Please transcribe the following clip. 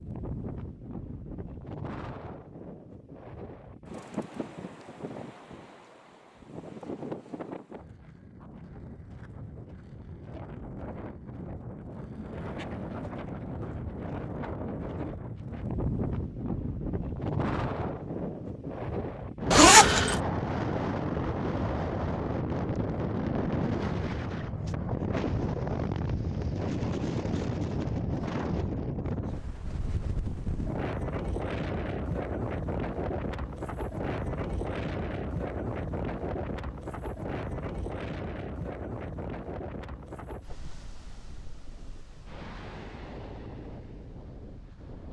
(no speech)